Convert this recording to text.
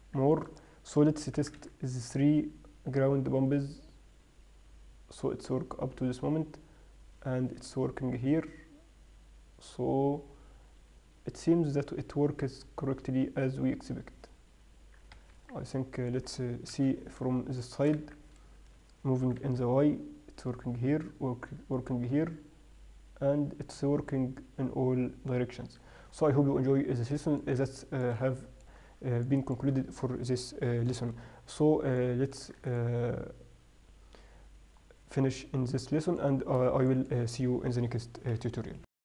more. So let's test the 3 ground bombs. So it's work up to this moment and it's working here. So it seems that it works correctly as we expect. I think let's see from this side, moving in the Y, it's working here, working here, and it's working in all directions. So I hope you enjoy this lesson that have been concluded for this lesson. So let's finish in this lesson, and I will see you in the next tutorial.